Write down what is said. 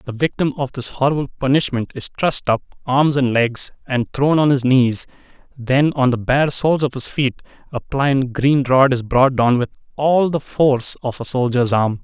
The victim of this horrible punishment is trussed up, arms and legs, and thrown on his knees. Then on the bare soles of his feet, a pliant green rod is brought down with all the force of a soldier's arm.